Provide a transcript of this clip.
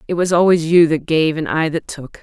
It was always you that gave and I that took.